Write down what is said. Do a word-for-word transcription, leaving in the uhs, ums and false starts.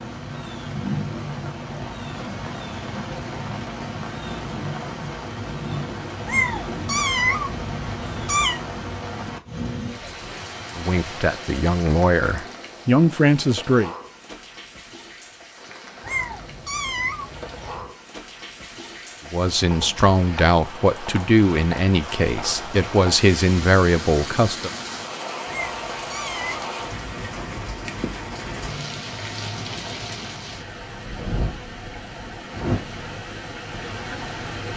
Winked at the young lawyer. Young Francis Drake. Was in strong doubt what to do in any case. It was his invariable custom.